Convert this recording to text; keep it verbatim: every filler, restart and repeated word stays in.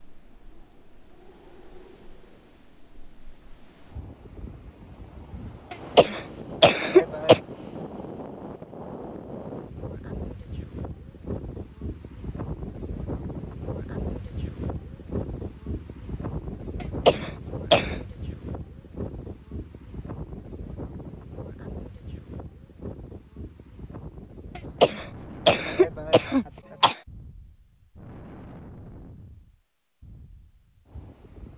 Bye.